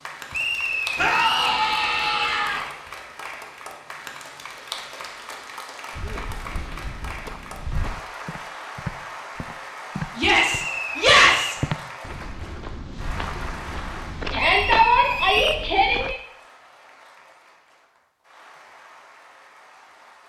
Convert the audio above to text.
Yes! Yes! And that one? Are you kidding me?